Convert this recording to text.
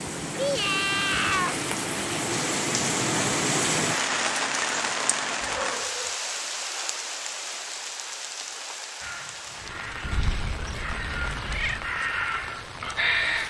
(no speech)